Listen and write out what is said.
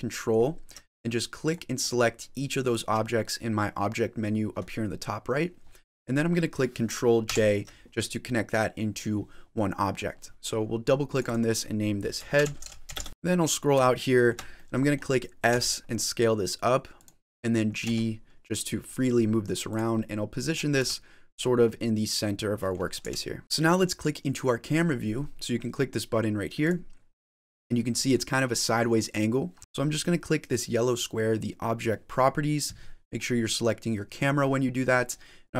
Control, and just click and select each of those objects in my object menu up here in the top right. And then I'm going to click Control J just to connect that into one object. So we'll double click on this and name this head. Then I'll scroll out here and I'm going to click S and scale this up, and then G just to freely move this around, and I'll position this sort of in the center of our workspace here. So now let's click into our camera view. So you can click this button right here and you can see it's kind of a sideways angle. So I'm just going to click this yellow square, the object properties. Make sure you're selecting your camera when you do that. And